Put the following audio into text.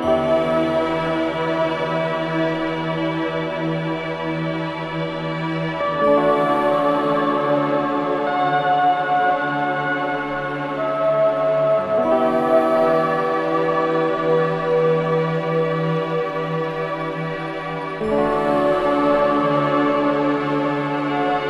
(no speech)